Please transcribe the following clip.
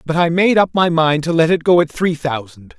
but I made up my mind to let it go at 3,000.